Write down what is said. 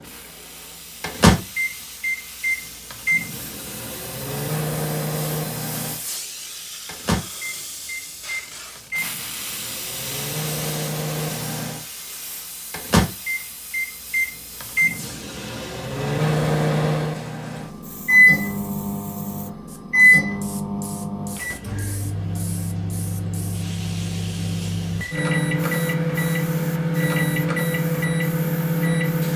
(no speech)